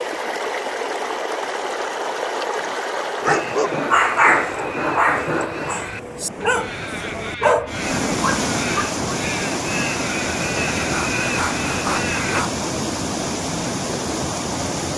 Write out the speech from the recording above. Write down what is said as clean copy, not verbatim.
(no speech)